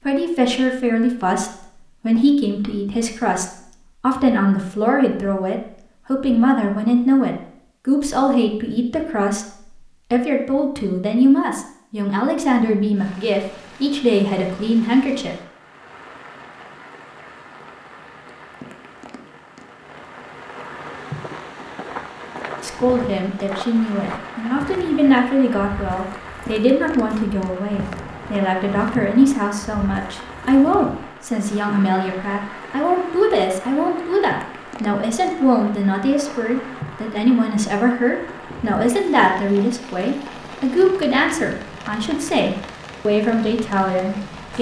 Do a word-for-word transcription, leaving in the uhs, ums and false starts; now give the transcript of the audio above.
Freddy Fisher fairly fussed when he came to eat his crust. Often on the floor he'd throw it, hoping Mother wouldn't know it. Goops all hate to eat the crust. If you're told to, then you must. Young Alexander B. McGiff each day had a clean handkerchief. Scold him if she knew it, and often even after they got well, they did not want to go away. They loved the doctor in his house so much. "I won't," says young Amelia Pratt. "I won't do this, I won't do that." Now isn't "won't" the naughtiest word that anyone has ever heard? Now isn't that the rudest way? A Goop could answer, I should say, way from the Italian.